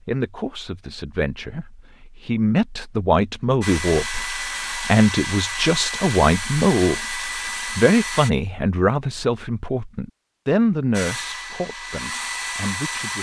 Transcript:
In the course of this adventure, he met the white Moldewolf, and it was just a white mole, very funny and rather self-important. Then the nurse caught them, and Richard